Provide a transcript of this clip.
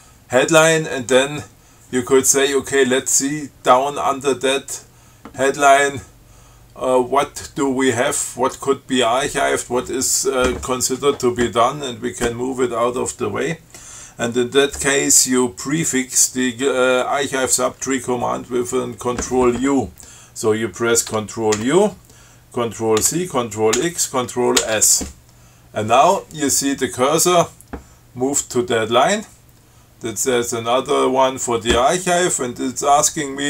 headline, and then you could say, okay, let's see down under that headline, what do we have, what could be archived, what is considered to be done, and we can move it out of the way. And in that case you prefix the archive subtree command with a Control U. So you press Control U, Control C, Control X, Control S. And now you see the cursor moved to that line. That says another one for the archive, and it's asking me